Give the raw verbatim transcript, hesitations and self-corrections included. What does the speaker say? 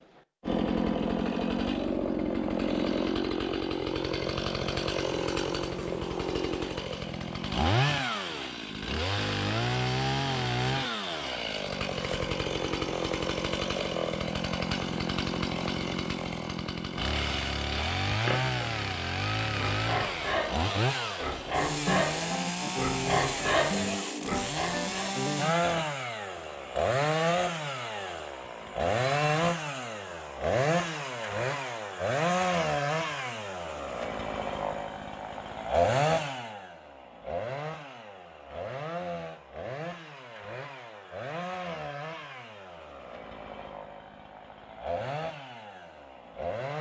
(no speech)